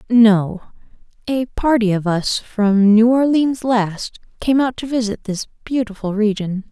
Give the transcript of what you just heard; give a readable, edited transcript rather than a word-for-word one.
No. A party of us from New Orleans last came out to visit this beautiful region.